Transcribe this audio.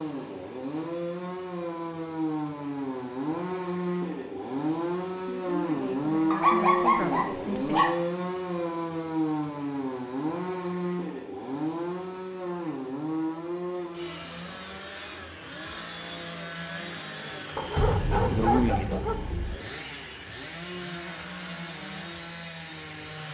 Lui.